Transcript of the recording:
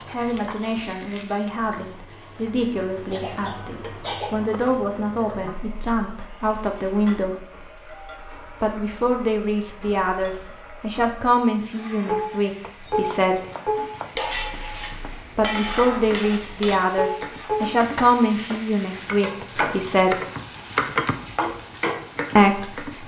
Her imagination was by habit ridiculously active. When the door was not open, it jumped out of the window. But before they reached the others, "I shall come and see you next week," he said. But before they reached the others, "I shall come and see you next week," he said. Act